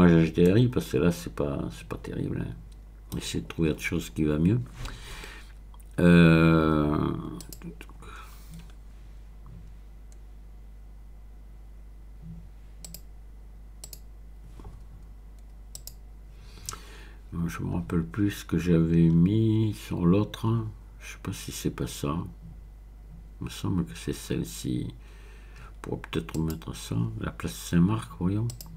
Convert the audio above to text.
Moi j'ai acheté des riz parce que là c'est pas terrible. Hein. On essaie de trouver autre chose qui va mieux. Je me rappelle plus ce que j'avais mis sur l'autre. Je sais pas si c'est pas ça. Il me semble que c'est celle-ci. On pourrait peut-être remettre ça. La place Saint-Marc, voyons.